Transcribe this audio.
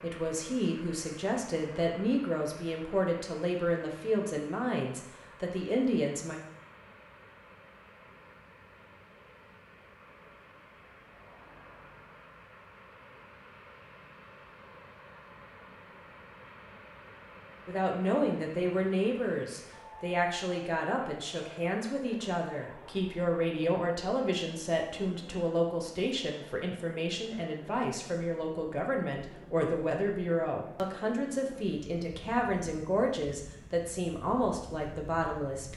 It was he who suggested that Negroes be imported to labor in the fields and mines, that the Indians might without knowing that they were neighbors. They actually got up and shook hands with each other. Keep your radio or television set tuned to a local station for information and advice from your local government or the Weather Bureau. Look hundreds of feet into caverns and gorges that seem almost like the bottomless